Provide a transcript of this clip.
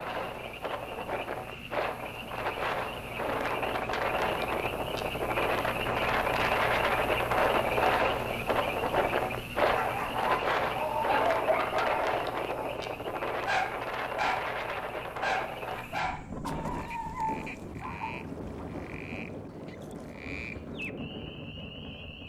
(no speech)